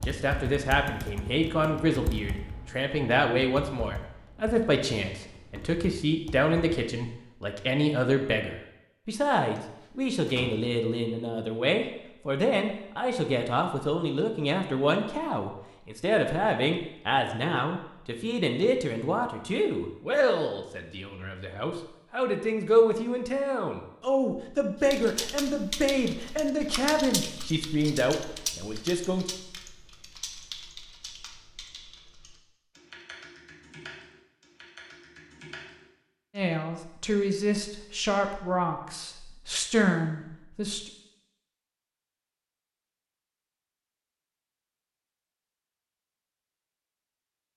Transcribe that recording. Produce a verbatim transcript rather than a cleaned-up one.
Just after this happened came Hakon Grizzlebeard, tramping that way once more, as if by chance, and took his seat down in the kitchen like any other beggar. Besides, we shall gain a little in another way, for then I shall get off with only looking after one cow, instead of having, as now, to feed and litter and water too. Well, said the owner of the house, how did things go with you in town? Oh, the beggar, and the babe, and the cabin, she screamed out, and was just going... Nails to resist sharp rocks, stern, the st-